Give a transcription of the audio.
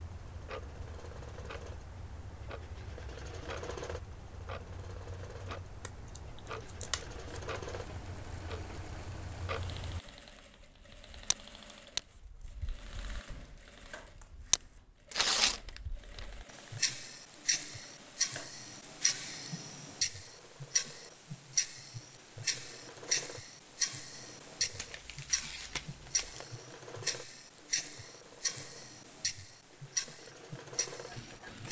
(no speech)